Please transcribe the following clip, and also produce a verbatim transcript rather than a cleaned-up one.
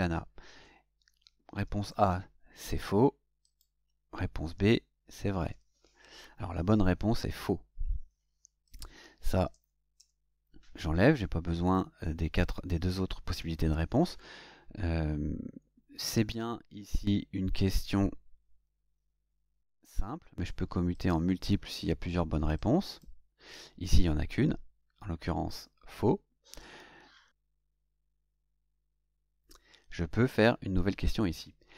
Lana. Réponse A, c'est faux. Réponse B, c'est vrai. Alors la bonne réponse est faux. Ça, j'enlève, j'ai pas besoin des, quatre, des deux autres possibilités de réponse. Euh, c'est bien ici une question simple, mais je peux commuter en multiple s'il y a plusieurs bonnes réponses. Ici, il n'y en a qu'une, en l'occurrence faux. Je peux faire une nouvelle question ici.